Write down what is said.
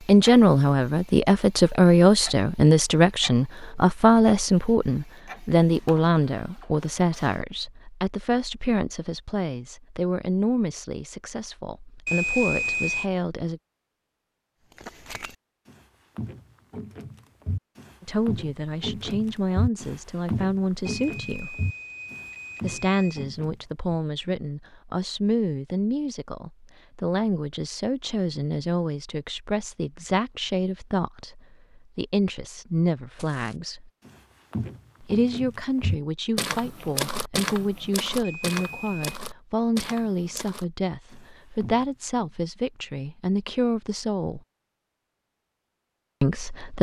In general, however, the efforts of Ariosto in this direction are far less important than the Orlando or the Satires. At the first appearance of his plays, they were enormously successful, and the poet was hailed as a told you that I should change my answers till I found one to suit you. The stanzas in which the poem is written are smooth and musical. The language is so chosen as always to express the exact shade of thought. The interest never flags. It is your country which you fight for, and for which you should, when required, voluntarily suffer death, for that itself is victory and the cure of the soul. The